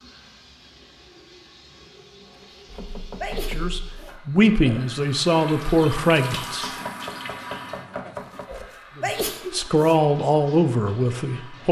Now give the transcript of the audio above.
Villagers weeping as they saw the poor fragments, scrawled all over with the